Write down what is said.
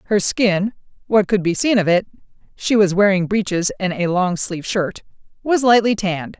Her skin, what could be seen of it, she was wearing breeches and a long-sleeve shirt, was lightly tanned.